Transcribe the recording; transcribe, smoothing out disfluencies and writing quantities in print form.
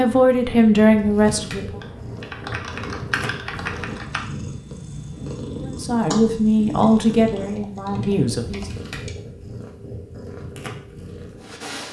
I avoided him during the rest of the party. Side with me altogether in my views of these things.